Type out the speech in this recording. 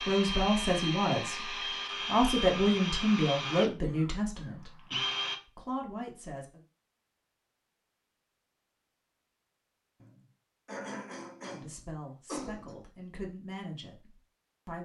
Rosebell says he was. Also that William Tyndale wrote the New Testament. Claude White says... to spell speckled and couldn't manage it.